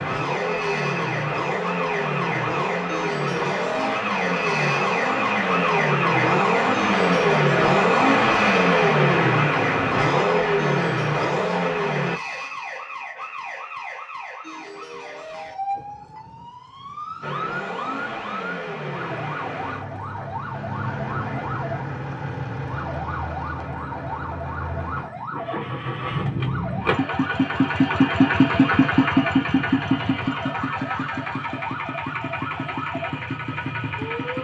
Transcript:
(no speech)